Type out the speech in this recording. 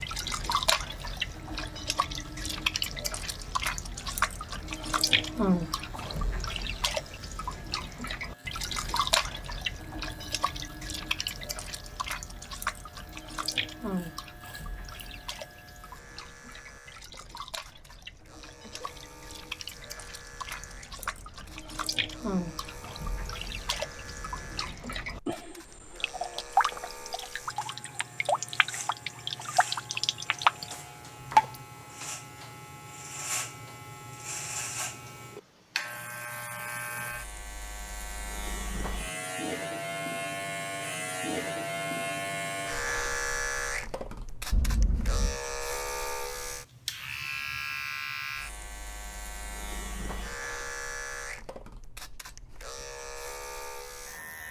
(no speech)